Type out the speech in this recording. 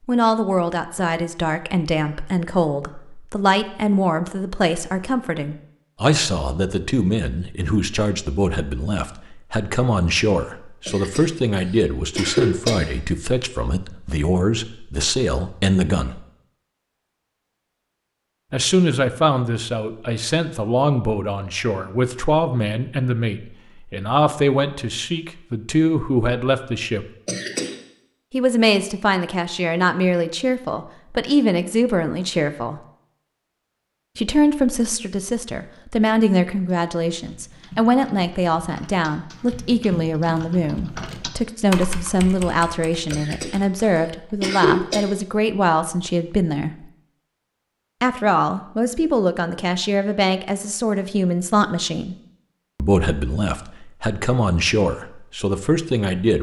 When all the world outside is dark and damp and cold, the light and warmth of the place are comforting. I saw that the 2 men in whose charge the boat had been left had come on shore, so the first thing I did was to send Friday to fetch from it the oars, the sail, and the gun. As soon as I found this out, I sent the longboat on shore with 12 men and the mate, and off they went to seek the 2 who had left the ship. He was amazed to find the cashier not merely cheerful, but even exuberantly cheerful. She turned from sister to sister, demanding their congratulations, and when at length they all sat down, looked eagerly around the room, took notice of some little alteration in it, and observed, with a laugh, that it was a great while since she had been there. After all, most people look on the cashier of a bank as a sort of human slot machine. The boat had been left, had come on shore, so the first thing I did